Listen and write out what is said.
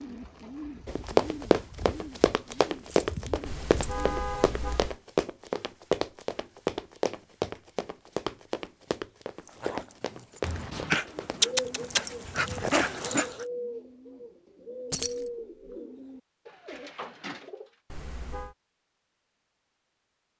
(no speech)